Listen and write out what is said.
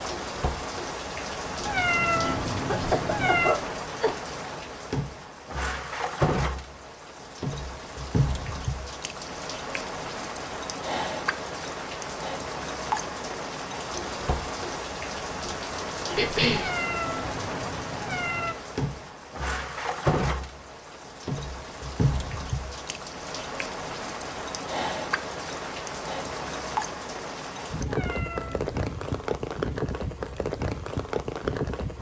(no speech)